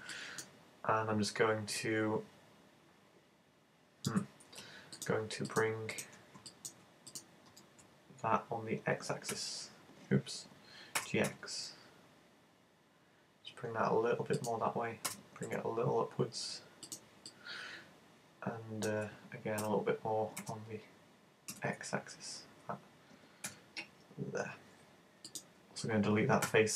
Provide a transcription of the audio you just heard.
And I'm just going to bring that on the x-axis. Oops, gx. Just bring that a little bit more that way. Bring it a little upwards, and again a little bit more on the x-axis. There. Also going to delete that face